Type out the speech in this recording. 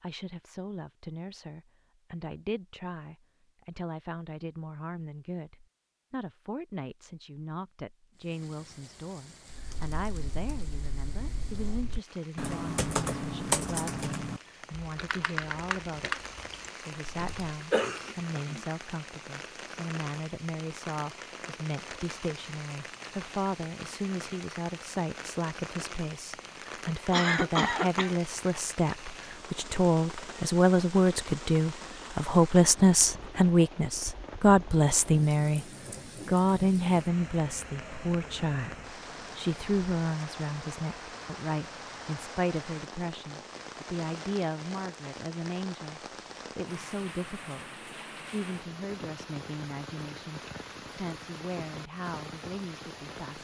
I should have so loved to nurse her, and I did try, until I found I did more harm than good. Not a fortnight since you knocked at Jane Wilson's door, and I was there, you remember? He was interested in John especially Glasgow, and wanted to hear all about it. So he sat down and made himself comfortable in a manner that Mary saw was meant to be stationary. Her father, as soon as he was out of sight, slackened his pace, and fell into that heavy, listless step which told, as well as words could do, of hopelessness and weakness. God bless thee, Mary. God in heaven bless thee, poor child. She threw her arms round his neck, outright, in spite of her depression, at the idea of Margaret as an angel. It was so difficult, even to her dressmaking imagination, to fancy where and how the wings would be fastened